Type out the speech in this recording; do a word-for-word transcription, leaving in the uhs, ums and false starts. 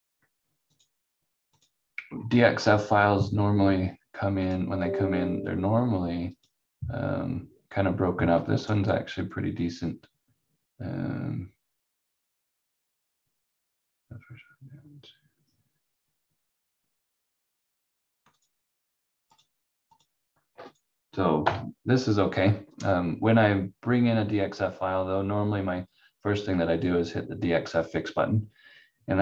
D X F files normally come in, when they come in, they're normally um, kind of broken up. This one's actually pretty decent. Um, so this is okay. Um, when I bring in a D X F file though, normally my first thing that I do is hit the D X F fix button.